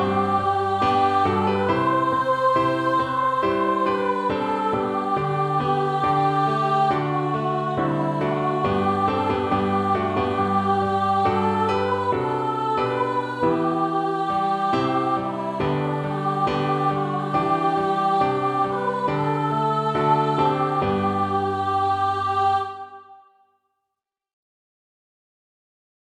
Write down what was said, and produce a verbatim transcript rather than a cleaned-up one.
(no speech)